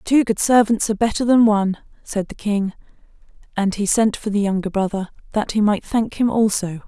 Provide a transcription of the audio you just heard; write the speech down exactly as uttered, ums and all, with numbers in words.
"Two good servants are better than one," said the king, and he sent for the younger brother, that he might thank him also.